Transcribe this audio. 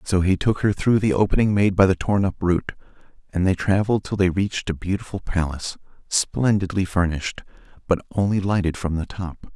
So he took her through the opening made by the torn-up root, and they traveled till they reached a beautiful palace, splendidly furnished, but only lighted from the top.